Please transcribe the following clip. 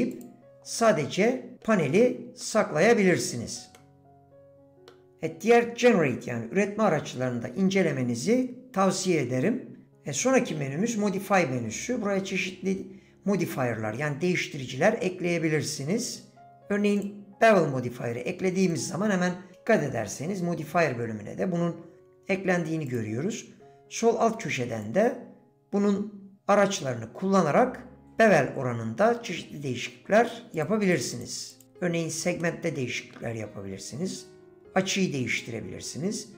sadece paneli saklayabilirsiniz. Diğer generate yani üretme araçlarını da incelemenizi tavsiye ederim. Sonraki menümüz Modify menüsü. Buraya çeşitli modifier'lar yani değiştiriciler ekleyebilirsiniz. Örneğin Bevel modifier'ı eklediğimiz zaman hemen dikkat ederseniz modifier bölümüne de bunun eklendiğini görüyoruz. Sol alt köşeden de bunun araçlarını kullanarak bevel oranında çeşitli değişiklikler yapabilirsiniz. Örneğin segmentte değişiklikler yapabilirsiniz. Açıyı değiştirebilirsiniz.